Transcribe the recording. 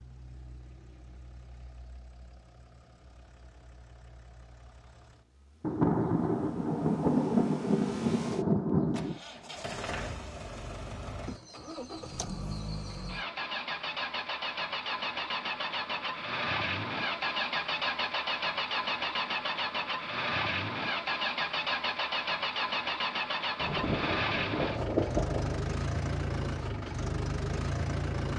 (no speech)